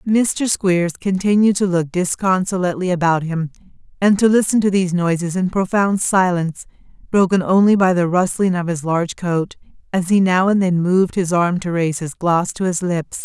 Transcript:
Mr. Squeers continued to look disconsolately about him, and to listen to these noises in profound silence, broken only by the rustling of his large coat, as he now and then moved his arm to raise his glass to his lips.